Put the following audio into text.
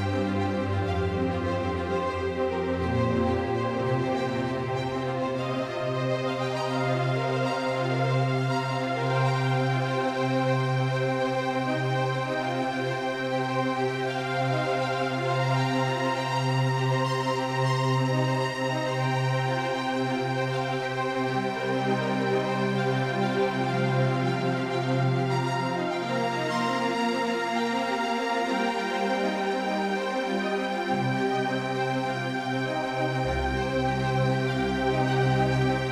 (no speech)